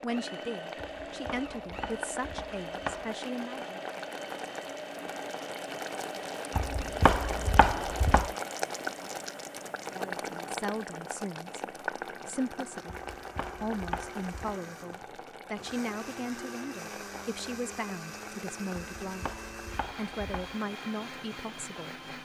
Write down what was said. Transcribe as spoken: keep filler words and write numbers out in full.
When she did, she entered it with such haste as she imagined. Seldom sins, simplicity, almost intolerable, that she now began to wonder if she was bound to this mode of life, and whether it might not be possible